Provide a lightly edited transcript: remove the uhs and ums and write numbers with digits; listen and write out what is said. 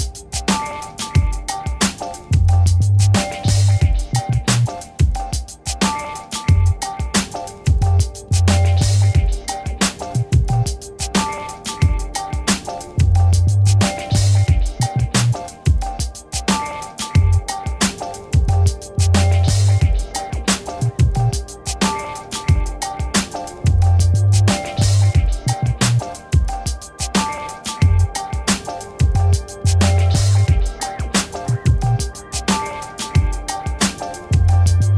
(no speech)